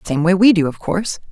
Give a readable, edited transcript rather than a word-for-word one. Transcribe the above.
Same way we do, of course.